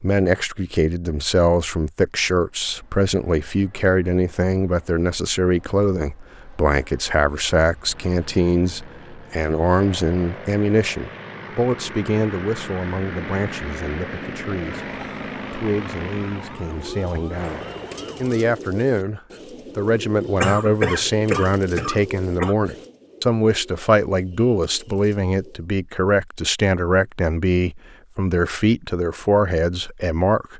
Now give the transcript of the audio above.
Men extricated themselves from thick shirts. Presently few carried anything but their necessary clothing, blankets, haversacks, canteens, and arms and ammunition. Bullets began to whistle among the branches and nip at the trees. Twigs and leaves came sailing down. In the afternoon, the regiment went out over the same ground it had taken in the morning. Some wished to fight like duelists, believing it to be correct to stand erect and be, from their feet to their foreheads, a mark.